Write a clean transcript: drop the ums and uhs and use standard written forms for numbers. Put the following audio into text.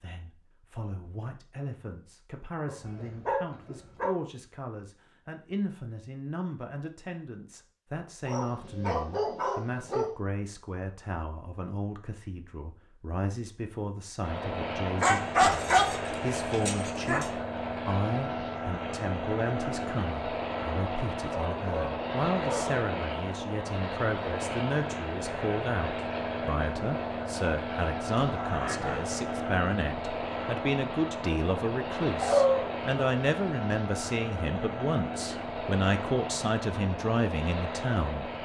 Then follow white elephants, caparisoned in countless gorgeous colours and infinite in number and attendance. That same afternoon, the massive grey square tower of an old cathedral rises before the site of a jaded king. His form of chief, eye and temple and his colour are repeated in her. While the ceremony is yet in progress, the notary is called out. Proprietor, Sir Alexander Carstairs, 6th Baronet, had been a good deal of a recluse, and I never remember seeing him but once, when I caught sight of him driving in the town.